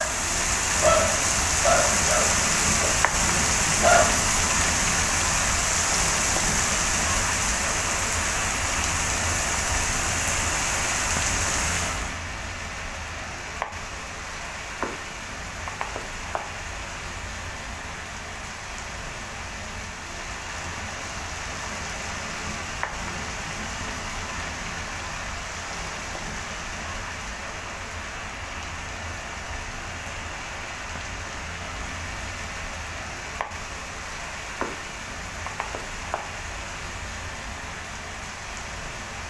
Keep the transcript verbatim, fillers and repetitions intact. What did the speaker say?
(no speech)